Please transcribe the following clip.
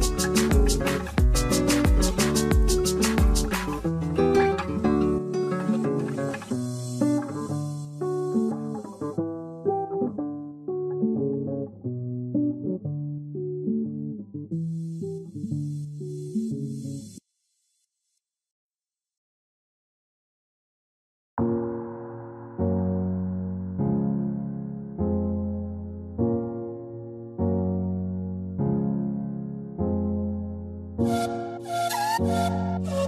(no speech)